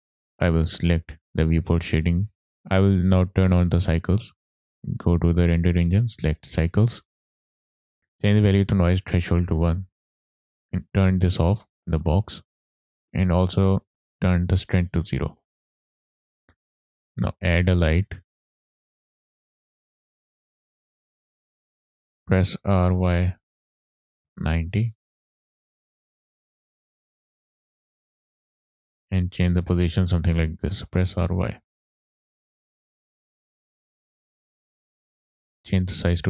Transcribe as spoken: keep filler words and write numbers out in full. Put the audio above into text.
I will select the viewport shading. I will now turn on the cycles. Go to the render engine, select cycles. Change the value to noise threshold to one. And turn this off in the box. And also turn the strength to zero. Now add a light. Press R Y ninety. And change the position something like this. Press R Y. Change the size to